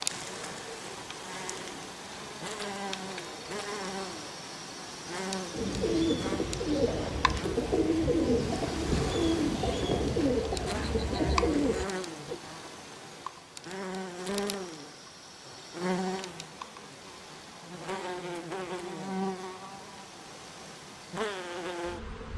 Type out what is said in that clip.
(no speech)